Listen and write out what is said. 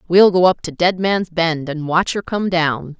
We'll go up to Dead Man's Bend and watch her come down.